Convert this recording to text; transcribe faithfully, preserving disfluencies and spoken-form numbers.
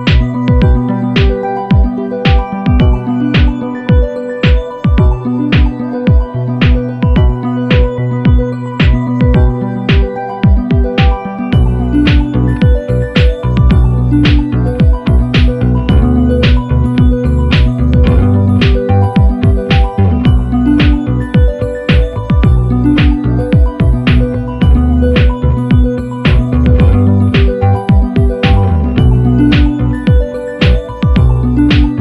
(no speech)